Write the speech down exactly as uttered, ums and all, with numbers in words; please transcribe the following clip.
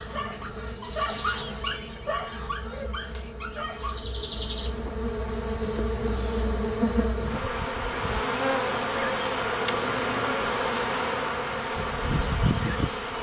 (no speech)